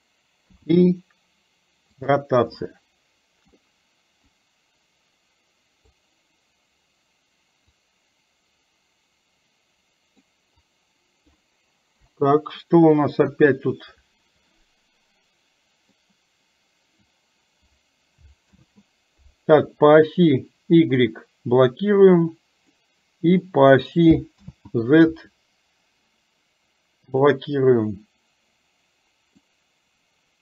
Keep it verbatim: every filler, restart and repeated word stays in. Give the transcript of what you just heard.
и ротация. Так, что у нас опять тут? Так, по оси Y блокируем и по оси Z блокируем.